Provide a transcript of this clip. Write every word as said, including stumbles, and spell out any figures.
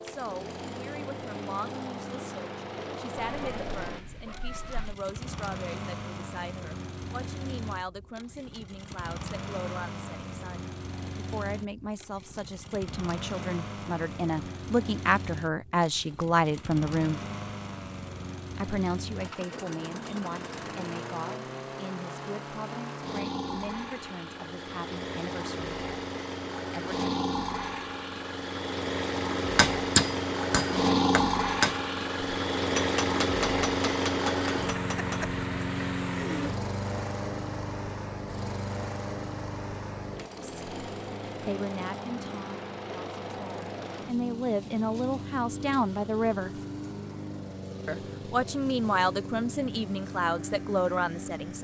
So, weary with her long and useless search, she sat amid the ferns, and feasted on the rosy strawberries that grew beside her, watching meanwhile the crimson evening clouds that glowed around the setting sun. "Before I'd make myself such a slave to my children," muttered Enna, looking after her as she glided from the room. "I pronounce you a faithful man and wife, and may God, in His good providence, grant you many returns of this happy anniversary. Ever truly." Yes, they were Nat and Tom and Flossie Trotter, and they lived in a little house down by the river. Watching meanwhile the crimson evening clouds that glowed around the setting sun.